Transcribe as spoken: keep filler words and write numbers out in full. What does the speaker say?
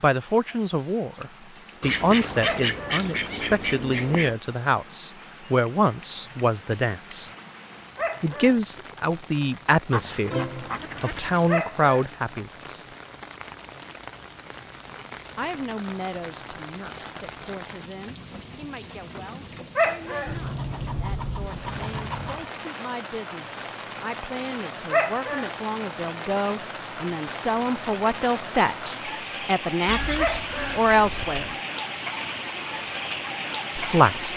By the fortunes of war, the onset is unexpectedly near to the house where once was the dance. It gives out the atmosphere of town crowd happiness. I have no Meadows to nurse sick horses in. He might get well, or he might not. That sort of thing don't suit my business. My plan is to work 'em as long as they'll go, and then sell 'em for what they'll fetch, at the knacker's or elsewhere. Flat.